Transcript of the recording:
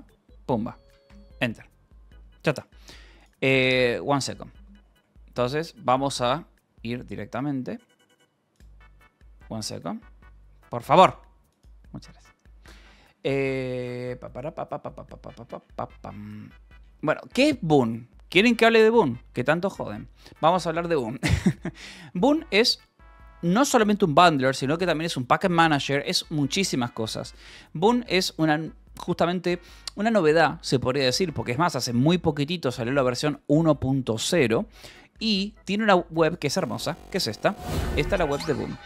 Pumba. Enter. Ya está. One second. Entonces vamos a ir directamente. One second. Por favor. Muchas gracias. Bueno, ¿qué es Boon? ¿Quieren que hable de Boon? Que tanto joden. Vamos a hablar de Boon. Boon es no solamente un bundler, sino que también es un packet manager, es muchísimas cosas. Boon es justamente una novedad, se podría decir, porque es más, hace muy poquitito salió la versión 1.0 y tiene una web que es hermosa, que es esta. Esta es la web de Boon.